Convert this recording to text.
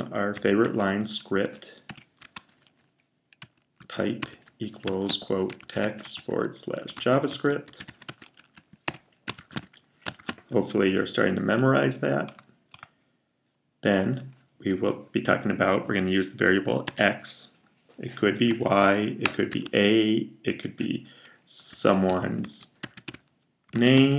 our favorite line script type equals quote text / JavaScript. Hopefully you're starting to memorize that. Then we will be talking about, we're going to use the variable x. It could be y, it could be a, it could be someone's name.